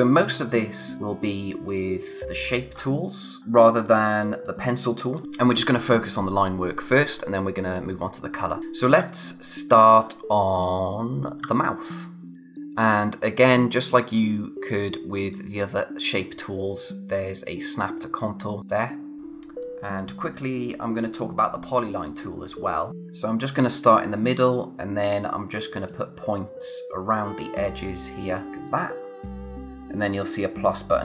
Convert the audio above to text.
So most of this will be with the shape tools rather than the pencil tool. And we're just going to focus on the line work first, and then we're going to move on to the color. So let's start on the mouth. And again, just like you could with the other shape tools, there's a snap to contour there. And quickly, I'm going to talk about the polyline tool as well. So I'm just going to start in the middle, and then I'm just going to put points around the edges here, like that. And then you'll see a plus button